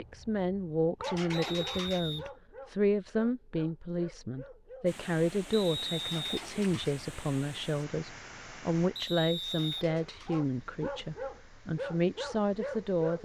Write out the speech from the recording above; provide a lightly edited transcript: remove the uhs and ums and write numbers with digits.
6 men walked in the middle of the road, 3 of them being policemen. They carried a door taken off its hinges upon their shoulders, on which lay some dead human creature, and from each side of the door